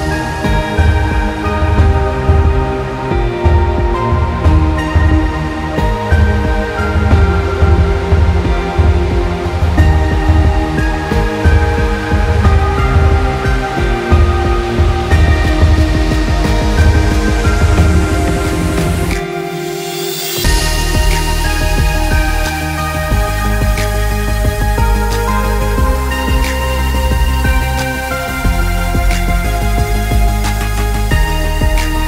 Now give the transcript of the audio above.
(no speech)